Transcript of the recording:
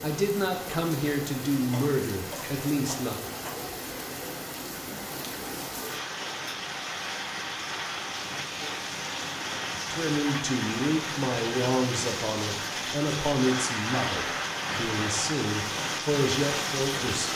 I did not come here to do murder, at least not. Turning to wreak my wrongs upon it, and upon its mother, being seen, for as yet focused